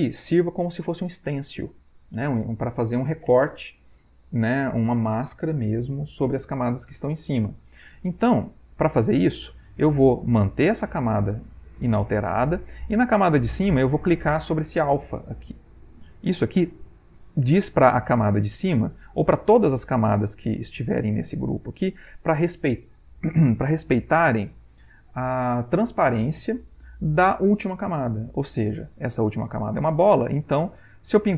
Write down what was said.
sirva como se fosse um stencil, né? Para fazer um recorte, né? Uma máscara mesmo sobre as camadas que estão em cima. Então, para fazer isso, eu vou manter essa camada inalterada e na camada de cima eu vou clicar sobre esse alfa aqui. Isso aqui diz para a camada de cima, ou para todas as camadas que estiverem nesse grupo aqui, para respeitarem a transparência da última camada. Ou seja, essa última camada é uma bola, então se eu pintar